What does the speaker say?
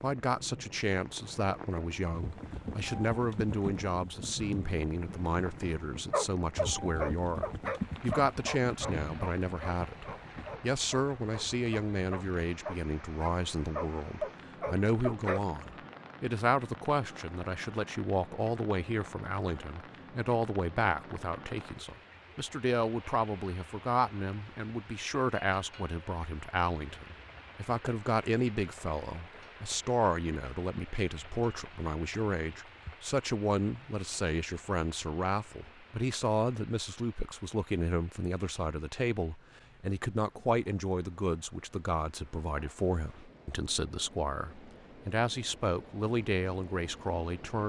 If I'd got such a chance as that when I was young, I should never have been doing jobs of scene painting at the minor theaters at so much a square yard. You've got the chance now, but I never had it. Yes, sir, when I see a young man of your age beginning to rise in the world, I know he'll go on. It is out of the question that I should let you walk all the way here from Allington and all the way back without taking some. Mr. Dale would probably have forgotten him and would be sure to ask what had brought him to Allington. If I could have got any big fellow, a star, you know, to let me paint his portrait when I was your age, such a one, let us say, as your friend Sir Raffle. But he saw that Mrs. Lupex was looking at him from the other side of the table, and he could not quite enjoy the goods which the gods had provided for him, said the squire. And as he spoke, Lily Dale and Grace Crawley turned